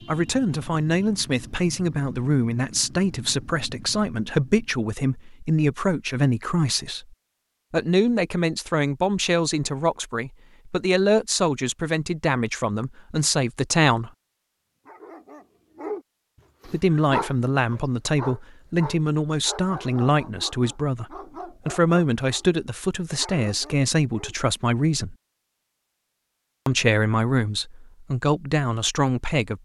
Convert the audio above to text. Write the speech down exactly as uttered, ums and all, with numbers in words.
I returned to find Nayland Smith pacing about the room in that state of suppressed excitement habitual with him in the approach of any crisis. At noon they commenced throwing bombshells into Roxbury, but the alert soldiers prevented damage from them and saved the town. The dim light from the lamp on the table lent him an almost startling likeness to his brother, and for a moment I stood at the foot of the stairs, scarce able to trust my reason. Armchair in my rooms, and gulped down a strong peg of